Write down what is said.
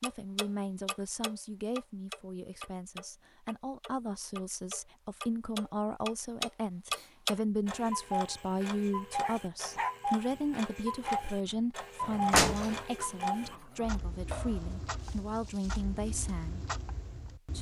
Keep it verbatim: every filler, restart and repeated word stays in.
nothing remains of the sums you gave me for your expenses, and all other sources of income are also at end, having been transferred by you to others. Noureddin and the beautiful Persian, finding the wine excellent, drank of it freely, and while drinking they sang.